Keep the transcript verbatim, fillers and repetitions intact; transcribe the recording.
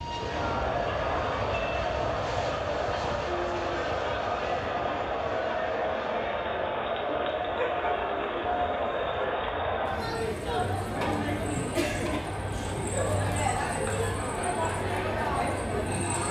(no speech)